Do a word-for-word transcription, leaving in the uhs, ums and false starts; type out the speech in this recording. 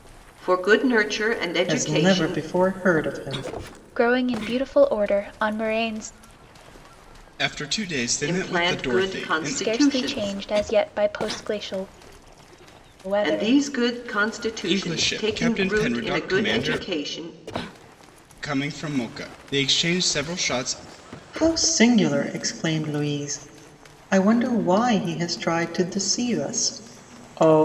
For good nurture and education. Has never before heard of him. Growing in beautiful order on moraines. After two days, they met with the Dorothy. Scarcely changed as yet by post-glacial weather. And these good constitutions taking root in a good education. Coming from Mocha. They exchanged several shots. How singular, exclaimed Louise. I wonder why he has tried to deceive us. Oh.